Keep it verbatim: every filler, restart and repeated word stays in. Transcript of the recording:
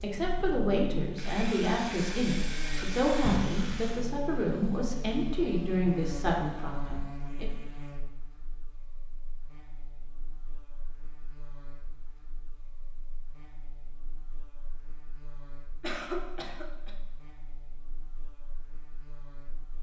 Except for the waiters and the actors in it, it so happened that the supper room was empty during this sudden fracas.